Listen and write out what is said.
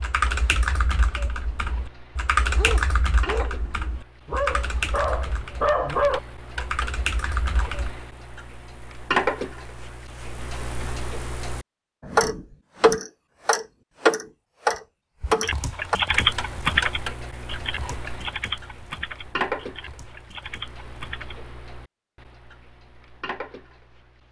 (no speech)